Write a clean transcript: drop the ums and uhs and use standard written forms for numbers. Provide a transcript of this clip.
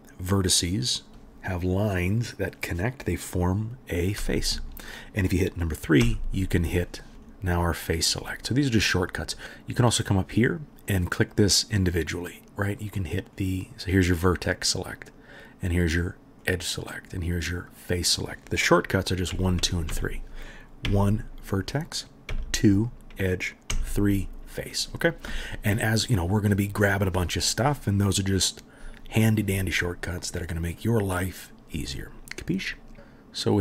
vertices have lines that connect, they form a face. And if you hit number 3, you can hit now our face select. So these are just shortcuts. You can also come up here and click this individually, right? You can hit so here's your vertex select, and here's your edge select, and here's your face select. The shortcuts are just 1, 2, and 3. 1 vertex, 2 edge, 3 face, okay? And as you know, we're gonna be grabbing a bunch of stuff, and those are just handy dandy shortcuts that are gonna make your life easier. Capiche? So